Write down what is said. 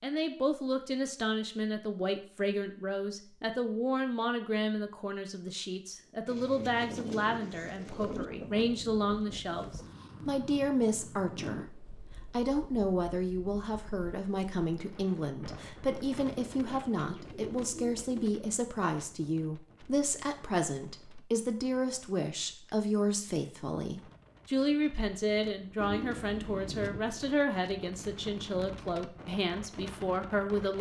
and they both looked in astonishment at the white, fragrant rose, at the worn monogram in the corners of the sheets, at the little bags of lavender and potpourri ranged along the shelves. My dear Miss Archer, I don't know whether you will have heard of my coming to England, but even if you have not, it will scarcely be a surprise to you. This, at present, is the dearest wish of yours faithfully. Julie repented, and drawing her friend towards her, rested her head against the chinchilla cloak, hands before her with a